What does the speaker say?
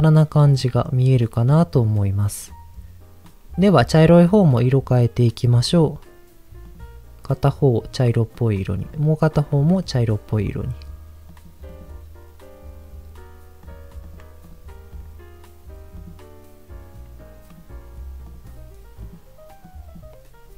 こんな感じが見えるかなと思います。では茶色い方も色変えていきましょう。片方茶色っぽい色に、もう片方も茶色っぽい色に。